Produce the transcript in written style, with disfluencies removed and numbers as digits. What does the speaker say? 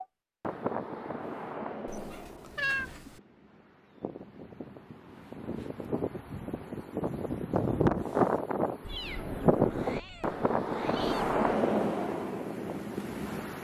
(no speech)